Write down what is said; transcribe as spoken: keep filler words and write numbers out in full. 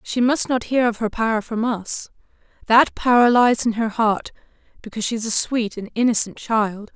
She must not hear of her power from us. That power lies in her heart, because she is a sweet and innocent child.